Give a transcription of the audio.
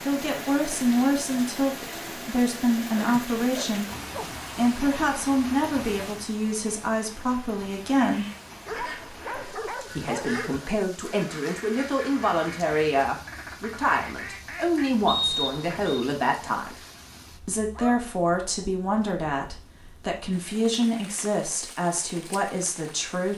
He'll get worse and worse until there's been an operation, and perhaps he'll never be able to use his eyes properly again. He has been compelled to enter into a little involuntary retirement, only once during the whole of that time. Is it therefore to be wondered at that confusion exists as to what is the true